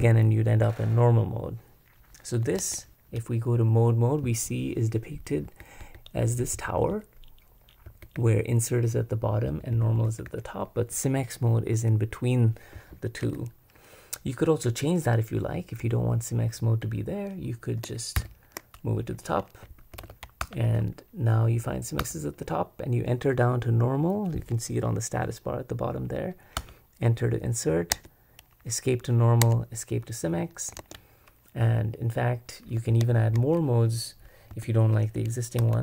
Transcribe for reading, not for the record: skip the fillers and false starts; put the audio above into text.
again, and you'd end up in normal mode. So this, if we go to mode, we see is depicted as this tower where insert is at the bottom and normal is at the top, but SimX mode is in between the two. You could also change that if you like. If you don't want SimX mode to be there, you could just move it to the top, and now you find SimX is at the top, and you enter down to normal. You can see it on the status bar at the bottom there. Enter to insert, escape to normal, escape to SimX, and in fact you can even add more modes if you don't like the existing one.